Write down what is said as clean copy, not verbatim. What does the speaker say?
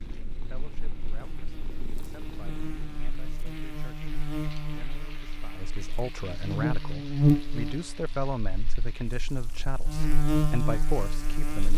Fellowship Realms, except by anti-slavery churches, generally despised as ultra and radical, reduce their fellow men to the condition of chattels, and by force keep them in